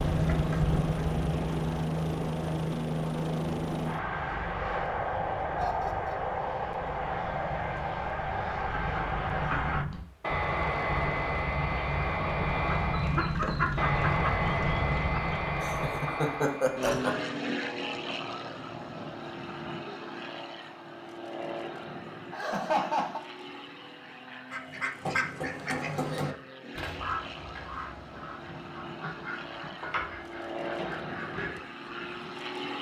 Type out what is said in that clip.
(no speech)